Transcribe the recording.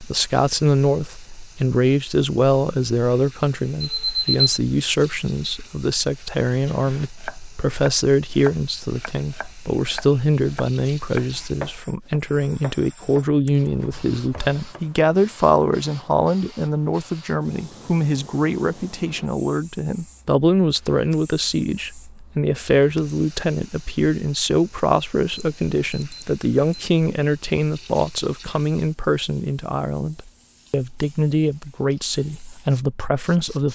The Scots in the north, enraged as well as their other countrymen against the usurpations of the sectarian army, professed their adherence to the king, but were still hindered by many prejudices from entering into a cordial union with his lieutenant. He gathered followers in Holland and the north of Germany, whom his great reputation allured to him. Dublin was threatened with a siege, and the affairs of the lieutenant appeared in so prosperous a condition that the young king entertained the thoughts of coming in person into Ireland. Of dignity of the great city, and of the preference of the